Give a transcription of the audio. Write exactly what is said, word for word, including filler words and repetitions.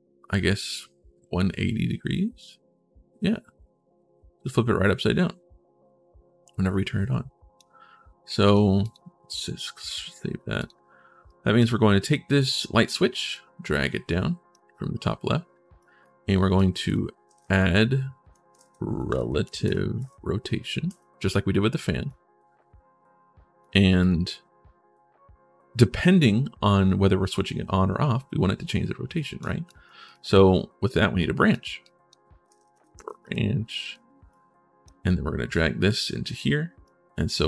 I guess, one hundred eighty degrees. Yeah. Just flip it right upside down whenever we turn it on. So let's just save that. That means we're going to take this light switch, drag it down from the top left, and we're going to add relative rotation, just like we did with the fan. And depending on whether we're switching it on or off, we want it to change the rotation, right? So with that, we need a branch. Branch. And then we're going to drag this into here. And so